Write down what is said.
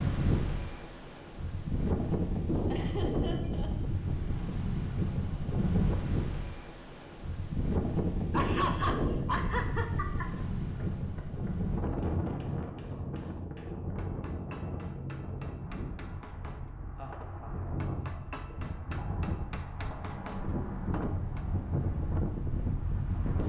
Ha ha ha ha.